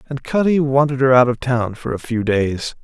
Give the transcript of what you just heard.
and Cuddy wanted her out of town for a few days.